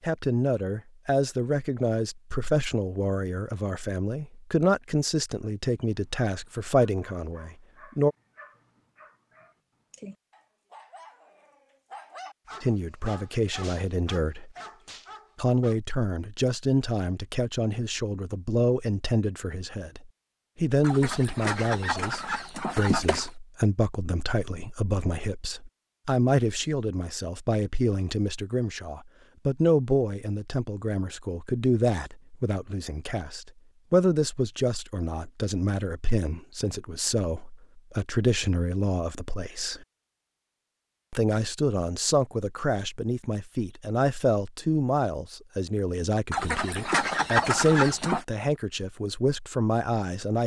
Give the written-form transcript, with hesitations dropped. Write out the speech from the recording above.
Captain Nutter, as the recognized professional warrior of our family, could not consistently take me to task for fighting Conway, nor continued provocation I had endured. Conway turned just in time to catch on his shoulder the blow intended for his head. He then loosened my braces, and buckled them tightly above my hips. I might have shielded myself by appealing to Mr. Grimshaw, but no boy in the Temple Grammar School could do that without losing caste. Whether this was just or not doesn't matter a pin, since it was so, a traditionary law of the place. The thing I stood on sunk with a crash beneath my feet, and I fell 2 miles, as nearly as I could compute it. At the same instant, the handkerchief was whisked from my eyes, and I